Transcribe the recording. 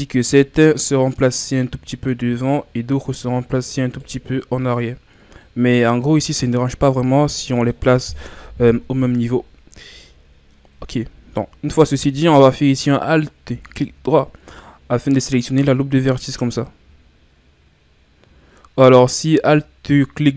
que certains seront placés un tout petit peu devant et d'autres seront placés un tout petit peu en arrière. Mais en gros ici ça ne dérange pas vraiment si on les place au même niveau. Ok, donc une fois ceci dit, on va faire ici un Alt, clic droit, afin de sélectionner la loupe de vertice comme ça. Alors si Alt, clic